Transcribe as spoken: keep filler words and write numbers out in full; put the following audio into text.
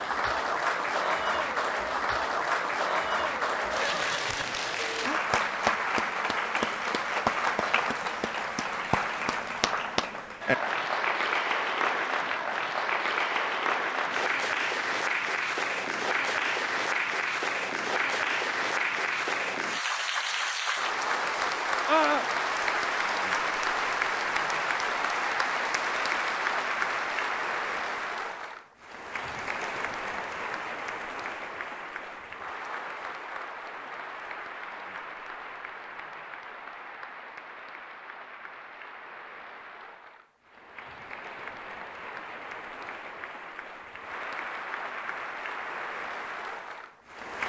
(no speech)